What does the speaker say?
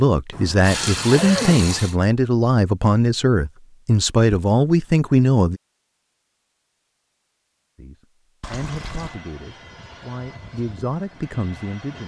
booked is that if living things have landed alive upon this earth, in spite of all we think we know of these, and have propagated, why, the exotic becomes the indigenous.